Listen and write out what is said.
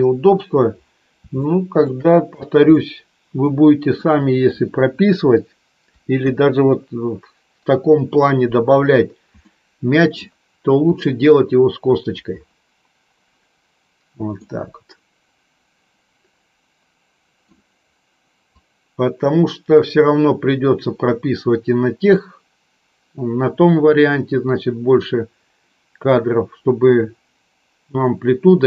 удобства. Ну, когда, повторюсь, вы будете сами, если прописывать, или даже вот в таком плане добавлять мяч, то лучше делать его с косточкой. Вот так вот. Потому что все равно придется прописывать и на том варианте, значит, больше кадров, чтобы амплитуда